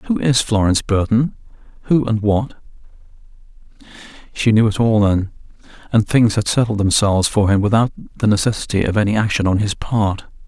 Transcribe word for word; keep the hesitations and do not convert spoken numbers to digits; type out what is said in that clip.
Who is Florence Burton? Who and what? She knew it all then, and things had settled themselves for him without the necessity of any action on his part.